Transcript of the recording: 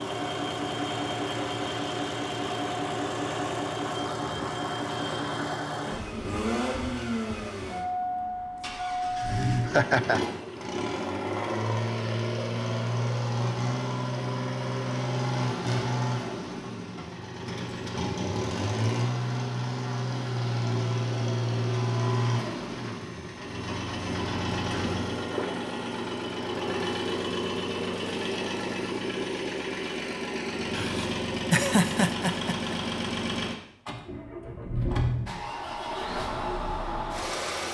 (no speech)